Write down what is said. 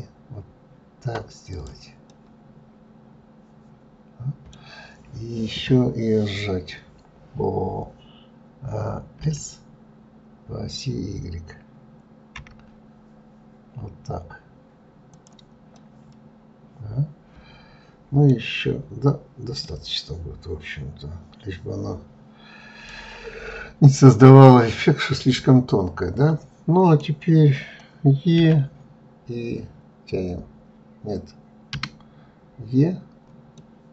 Вот так сделать. И еще и сжать по S, по оси Y. Вот так. Да. Ну еще, да, достаточно будет, в общем-то. Лишь бы она не создавала эффект, что слишком тонкая, да? Ну а теперь Е и тянем. Нет. Е.